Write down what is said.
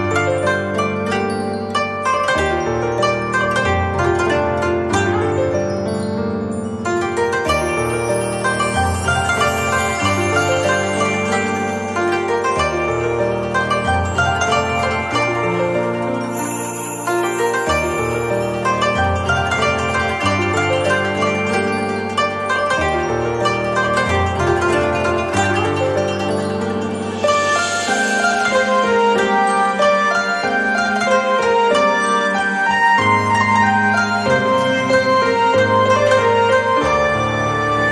(no speech)